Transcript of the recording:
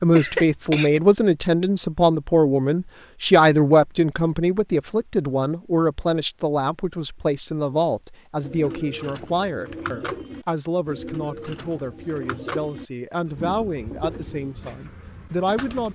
the most faithful maid, was in attendance upon the poor woman. She either wept in company with the afflicted one, or replenished the lamp which was placed in the vault, as the occasion required. As lovers cannot control their furious jealousy, and vowing, at the same time, that I would not